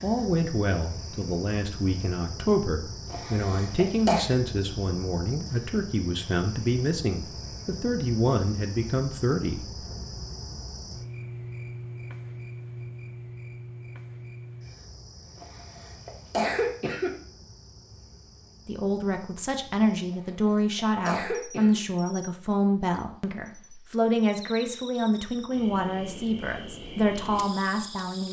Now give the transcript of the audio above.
All went well till the last week in October, when on taking the census one morning a turkey was found to be missing. The 31 had become 30. The old wreck with such energy that the dory shot out from the shore like a foam bell anchor, floating as gracefully on the twinkling water as seabirds, their tall masts bowing